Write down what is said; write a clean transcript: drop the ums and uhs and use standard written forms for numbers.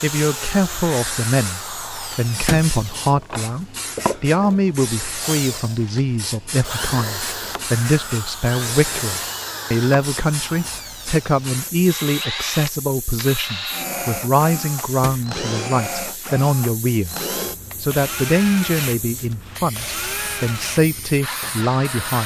If you are careful of the men, then camp on hard ground, the army will be free from disease of every kind, and this will spell victory. A level country, take up an easily accessible position with rising ground to the right and on your rear, so that the danger may be in front and safety lie behind.